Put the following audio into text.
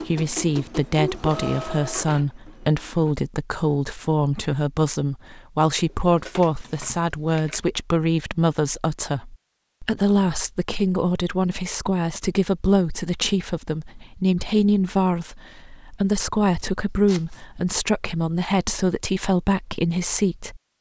He received the dead body of her son and folded the cold form to her bosom, while she poured forth the sad words which bereaved mothers utter. At the last the king ordered one of his squires to give a blow to the chief of them, named Henien Varth, and the squire took a broom and struck him on the head so that he fell back in his seat.